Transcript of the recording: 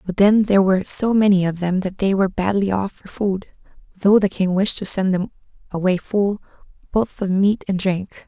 But then there were so many of them that they were badly off for food, though the king wished to send them away full, both of meat and drink.